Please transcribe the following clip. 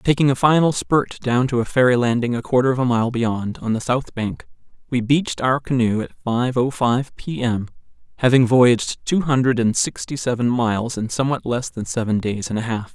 Taking a final spurt down to a ferry landing a quarter of a mile beyond, on the south bank, we beached our canoe at 5:05 p.m., having voyaged 267 miles in somewhat less than 7 days and a half.